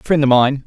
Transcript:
Friend of mine